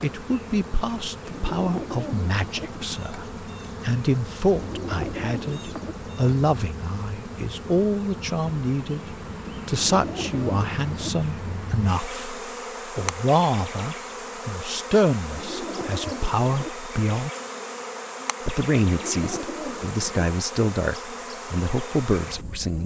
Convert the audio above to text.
It would be past the power of magic, sir, and in thought I added, a loving eye is all the charm needed, to such you are handsome enough, or rather your sternness has a power beyond. But the rain had ceased, though the sky was still dark, and the hopeful birds were singing